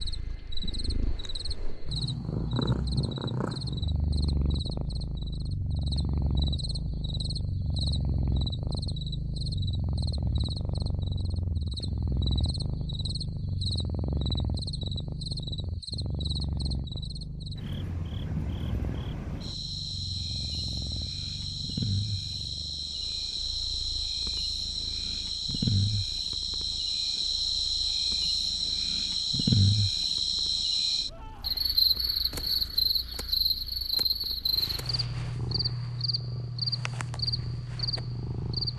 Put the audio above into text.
(no speech)